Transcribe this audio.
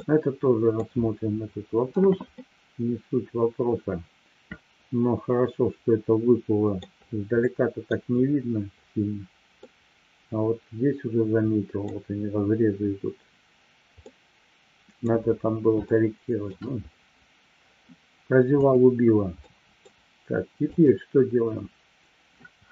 Это тоже рассмотрим этот вопрос. Не суть вопроса. Но хорошо, что это выпало. Издалека-то так не видно сильно. А вот здесь уже заметил, вот они разрезы идут. Надо там было корректировать. Ну, прозевал, убило. Так, теперь что делаем?